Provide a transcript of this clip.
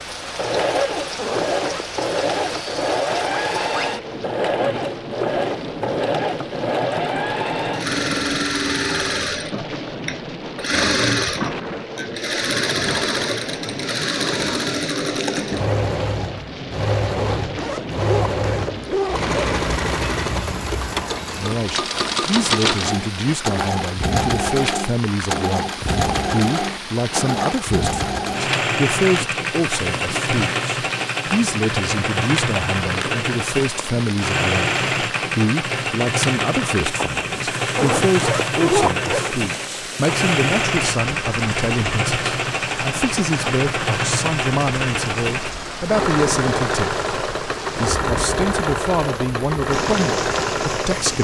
These letters introduced my handwriting to the first families of the earth, who, like some other first families, were first also as fools. These letters introduced my handwriting to the first families of the earth, who, like some other first families, were first also as fools. Makes him the natural son of an Italian princess, and fixes his birth at San Romano in Savoy about the year 1710. His ostensible father being one of the Congo, a tax